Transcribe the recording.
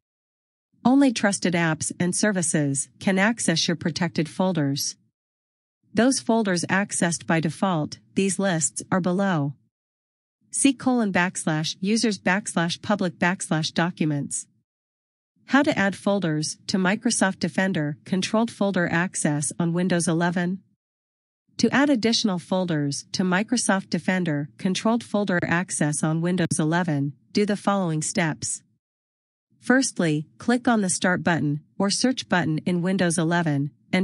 Only trusted apps and services can access your protected folders. Those folders accessed by default, these lists are below. C:\users\public\documents. How to add folders to Microsoft Defender controlled folder access on Windows 11. To add additional folders to Microsoft Defender controlled folder access on Windows 11, do the following steps. Firstly, click on the Start button or Search button in Windows 11